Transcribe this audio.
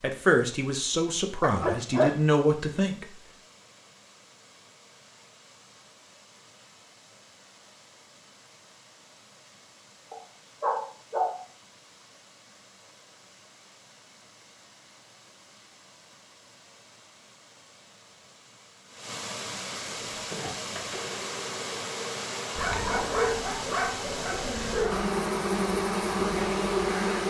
At first, he was so surprised he didn't know what to think.